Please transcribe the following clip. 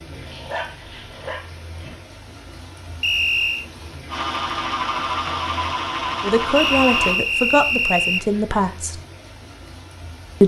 With a current relative that forgot the present in the past.